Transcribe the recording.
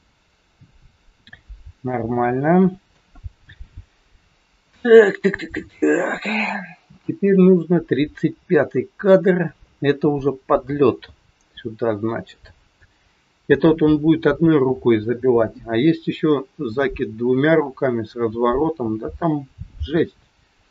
Нормально. Так. Теперь нужно 35-й кадр. Это уже подлет сюда, значит. Это вот он будет одной рукой забивать. А есть еще закид двумя руками с разворотом. Да там жесть.